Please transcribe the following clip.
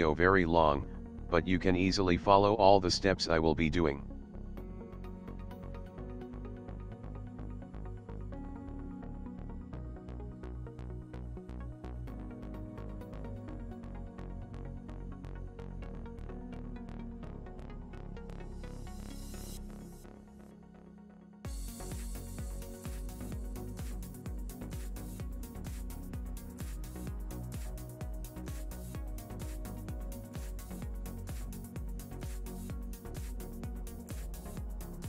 very long, but you can easily follow all the steps I will be doing.